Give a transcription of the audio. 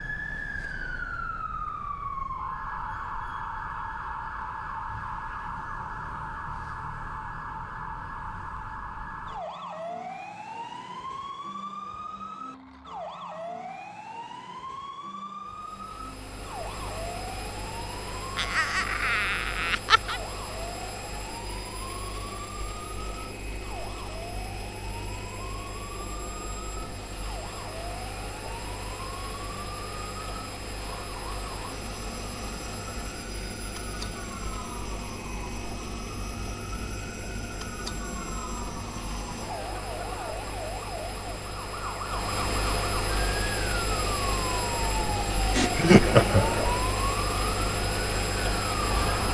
(no speech)